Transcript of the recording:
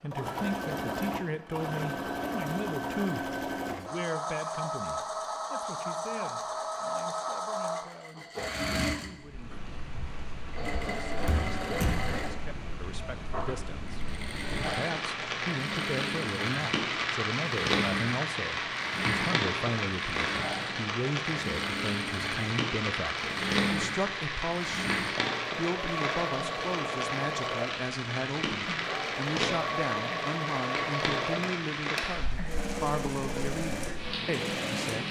And to think that the teacher had told me I'm little too, beware of bad company. That's what she said. I'm stubborn and proud. Kept a respectful distance. Perhaps he went to bed for a little nap, said another, laughing also. His hunger finally appeared. He raised his head to thank his kind benefactor. He struck a polished sheet. The opening above us closed as magically as it had opened, and we shot down, unharmed, into a dimly lighted apartment far below the arena. "Hey," he said,